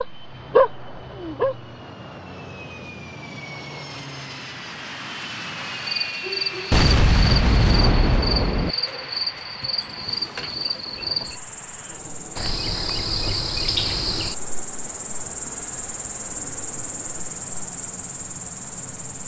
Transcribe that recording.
(no speech)